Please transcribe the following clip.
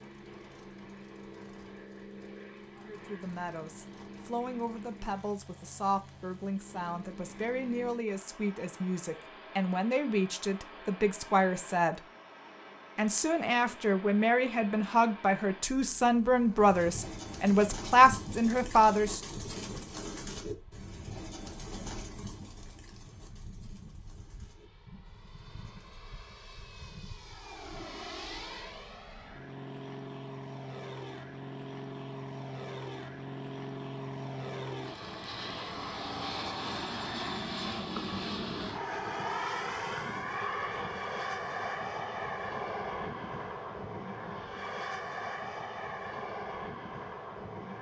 Through the meadows, flowing over the pebbles with a soft gurgling sound that was very nearly as sweet as music, and when they reached it the big Squire said: "And soon after, when Mary had been hugged by her 2 sunburned brothers, and was clasped in her father's